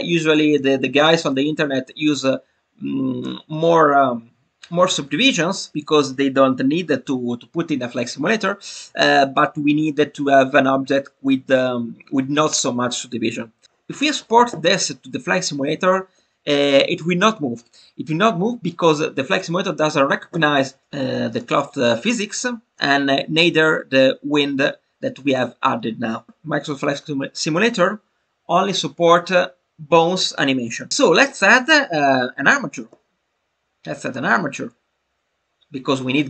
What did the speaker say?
Usually the guys on the internet use more subdivisions because they don't need to put in a flex simulator, but we need to have an object with not so much subdivision. If we export this to the flex simulator, it will not move. It will not move because the flex simulator doesn't recognize the cloth physics and neither the wind that we have added now. Microsoft Flex Simulator only support bones animation. So let's add an armature. Let's add an armature because we need